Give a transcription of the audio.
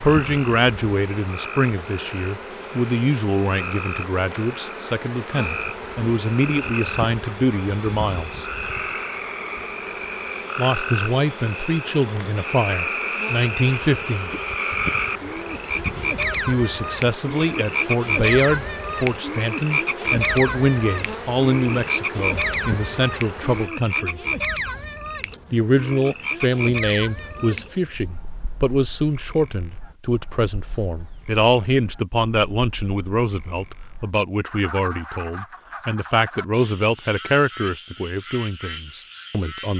Pershing graduated in the spring of this year with the usual rank given to graduates, second lieutenant, and was immediately assigned to duty under Miles. Lost his wife and 3 children in a fire, 1915. He was successively at Fort Bayard, Fort Stanton, and Fort Wingate, all in New Mexico, in the center of troubled country. The original family name was Fishing, but was soon shortened to its present form. It all hinged upon that luncheon with Roosevelt, about which we have already told, and the fact that Roosevelt had a characteristic way of doing things. On